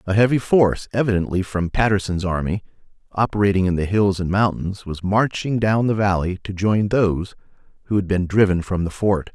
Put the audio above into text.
A heavy force, evidently from Patterson's army, operating in the hills and mountains, was marching down the valley to join those who had been driven from the fort.